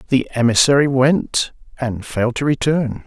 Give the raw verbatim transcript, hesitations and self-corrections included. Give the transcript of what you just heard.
The emissary went and failed to return.